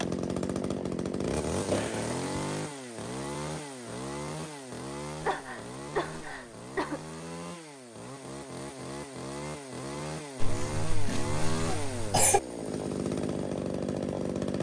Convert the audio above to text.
(no speech)